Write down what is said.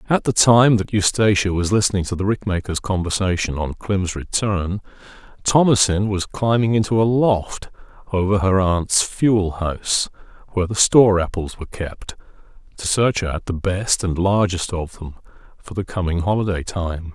At the time that Eustacia was listening to the Rickmakers' conversation on Klim's return, Thomasin was climbing into a loft over her aunt's fuel house, where the store apples were kept, to search out the best and largest of them for the coming holiday time.